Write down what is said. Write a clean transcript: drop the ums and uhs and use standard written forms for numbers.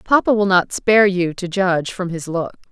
Papa will not spare you to judge from his look.